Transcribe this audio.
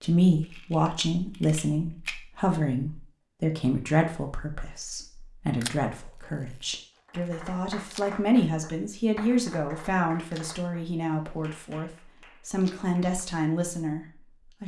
To me, watching, listening, hovering, there came a dreadful purpose and a dreadful courage. Really thought if, like many husbands, he had years ago found for the story he now poured forth some clandestine listener. I